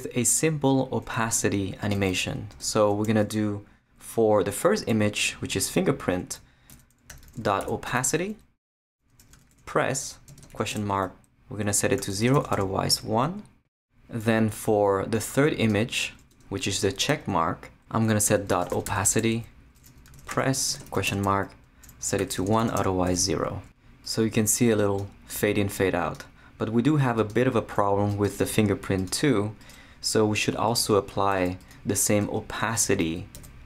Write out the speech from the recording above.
a simple opacity animation. So we're gonna do, for the first image, which is fingerprint, dot opacity, press, question mark, we're gonna set it to 0, otherwise 1. Then for the third image, which is the check mark, I'm gonna set dot opacity, press, question mark, set it to 1, otherwise 0. So you can see a little fade in, fade out. But we do have a bit of a problem with the fingerprint too, so we should also apply the same opacity